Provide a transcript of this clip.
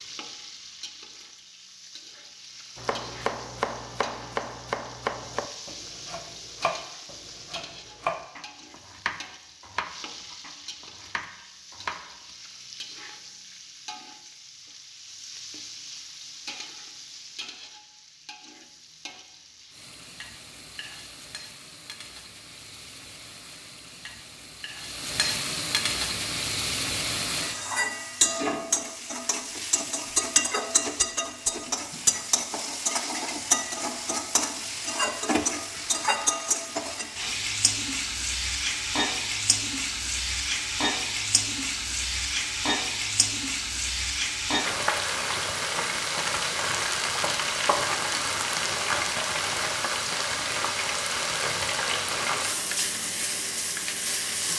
(no speech)